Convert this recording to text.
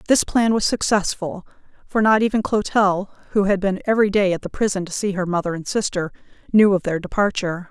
This plan was successful, for not even Clotel, who had been every day at the prison to see her mother and sister, knew of their departure.